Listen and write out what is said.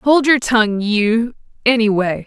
Hold your tongue, you. Anyway.